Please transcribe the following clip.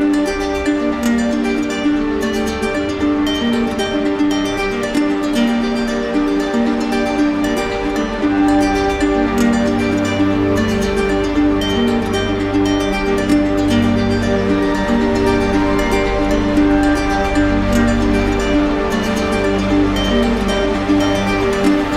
(no speech)